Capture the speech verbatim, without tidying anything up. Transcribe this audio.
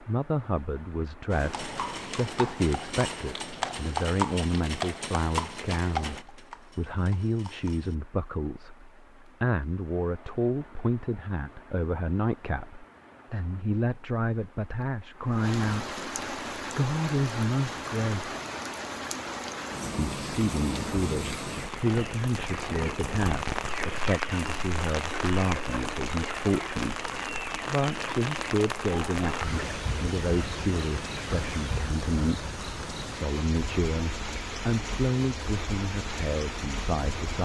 Mother Hubbard was dressed, just as he expected, in a very ornamental flowered gown, with high-heeled shoes and buckles, and wore a tall pointed hat over her nightcap. Then he let drive at Batash, crying out, "God is most great." Exceedingly foolish, he looked anxiously at the cat, expecting to see her laughing at his misfortune, but she stood gazing at him with a very serious expression of countenance, solemnly chewing, and slowly twisting her tail from side to side.